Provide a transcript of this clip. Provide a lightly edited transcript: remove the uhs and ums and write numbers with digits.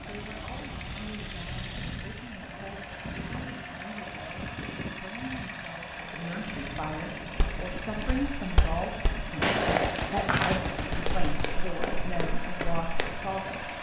They were always coming down and breaking the whole city down with them, burning themselves with nursery fire, or suffering from bald sickness that had complaints for them of loss of solvents.